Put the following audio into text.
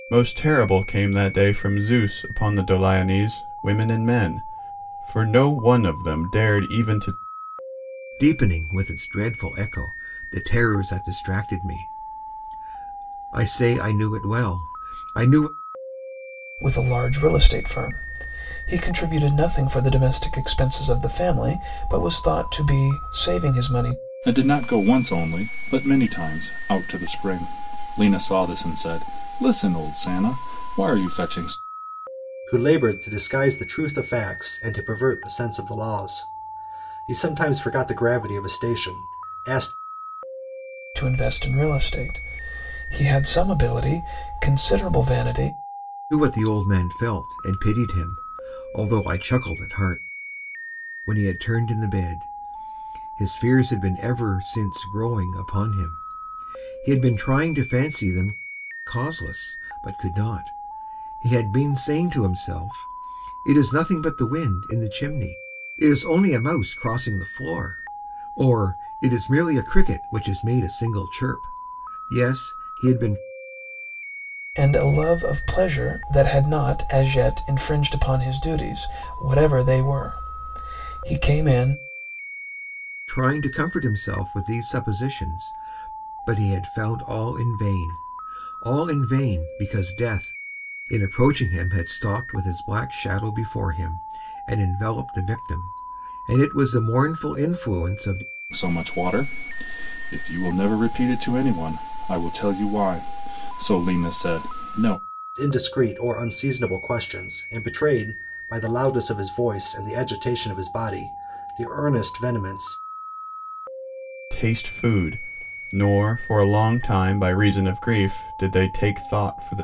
Most terrible came that day from Zeus upon the Doliones, women and men, for no one of them dared even to. Deepening with its dreadful echo the terrors that distracted me. I say I knew it well. I knew it with a large real estate firm. He contributed nothing for the domestic expenses of the family, but was thought to be saving his money. I did not go once only, but many times, out to the spring. Lena saw this and said, "Listen, old Santa, why are you fetching?" Who labored to disguise the truth of facts and to pervert the sense of the laws. He sometimes forgot the gravity of his station, asked to invest in real estate. He had some ability, considerable vanity. Knew what the old man felt and pitied him, although I chuckled at heart. When he had turned in the bed, his fears had been ever since growing upon him. He had been trying to fancy them causeless, but could not. He had been saying to himself, "It is nothing but the wind in the chimney. It is only a mouse crossing the floor," or "It is merely a cricket which has made a single chirp." Yes, he had been. And a love of pleasure that had not, as yet, infringed upon his duties, whatever they were. He came in, trying to comfort himself with these suppositions, but he had found all in vain. All in vain, because death, in approaching him, had stalked with his black shadow before him, and enveloped the victim. And it was the mournful influence of so much water. If you will never repeat it to anyone, I will tell you why. So Lena said, "No." Indiscreet or unseasonable questions, and betrayed, by the loudness of his voice and the agitation of his body, the earnest vehemence. Taste food, nor for a long time, by reason of grief, did they take thought for the